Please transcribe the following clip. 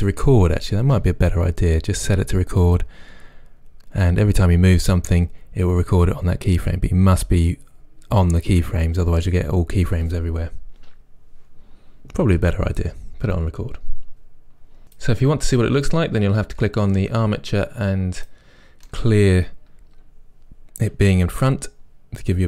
to record. Actually, that might be a better idea. Just set it to record, and every time you move something it will record it on that keyframe, but you must be on the keyframes, otherwise you get all keyframes everywhere. Probably a better idea. Put it on record. So if you want to see what it looks like, then you'll have to click on the armature and clear it being in front to give you